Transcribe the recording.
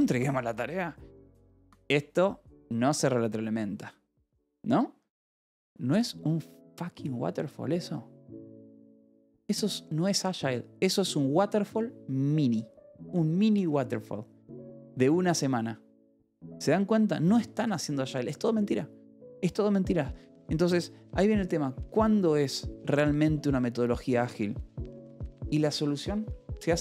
entreguemos la tarea. Esto no se retroalimenta, ¿no? ¿No es un fucking waterfall eso? Eso no es Agile. Eso es un waterfall mini. Un mini waterfall. De una semana. ¿Se dan cuenta? No están haciendo Agile. Es todo mentira. Es todo mentira. Entonces, ahí viene el tema. ¿Cuándo es realmente una metodología ágil? Y la solución